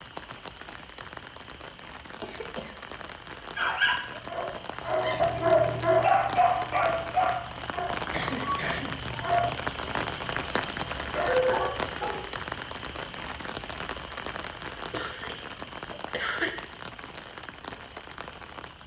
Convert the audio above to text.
(no speech)